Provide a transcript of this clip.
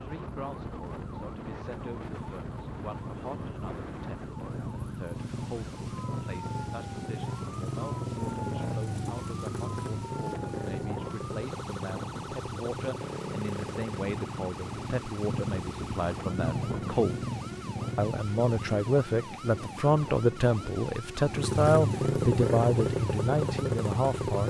3 grass coils are to be sent over the furnace, one for hot and another for tender oil, and the third for cold cooking, placed in such position that the amount of water which flows out of the hot water cauldron may be replaced from that of tap water, and in the same way the cauldron of tap water may be supplied from that of cold. And monotriglyphic, let the front of the temple, if tetrastyle, be divided into 19½ parts